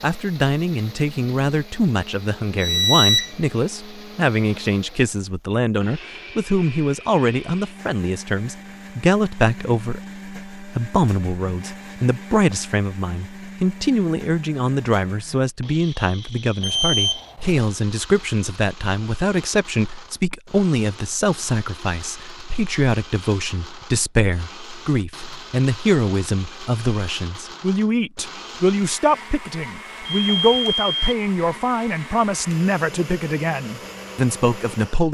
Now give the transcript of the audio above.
After dining and taking rather too much of the Hungarian wine, Nicholas, having exchanged kisses with the landowner, with whom he was already on the friendliest terms, galloped back over abominable roads in the brightest frame of mind, continually urging on the driver so as to be in time for the governor's party. Tales and descriptions of that time, without exception, speak only of the self-sacrifice, patriotic devotion, despair, grief, and the heroism of the Russians. Will you eat? Will you stop picketing? Will you go without paying your fine and promise never to picket again? Then spoke of Napoleon